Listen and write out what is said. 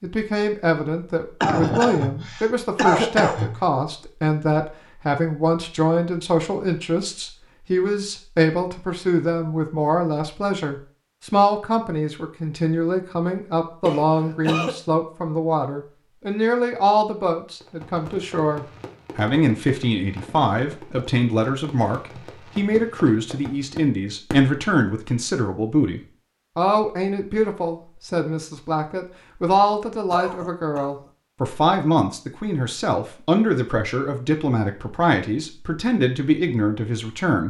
it became evident that with William, it was the first step that cost, and that having once joined in social interests, he was able to pursue them with more or less pleasure. Small companies were continually coming up the long green slope from the water, and nearly all the boats had come to shore. Having in 1585 obtained letters of marque, he made a cruise to the East Indies and returned with considerable booty. "Oh, ain't it beautiful," said Mrs. Blackett, with all the delight of a girl. For 5 months the Queen herself, under the pressure of diplomatic proprieties, pretended to be ignorant of his return,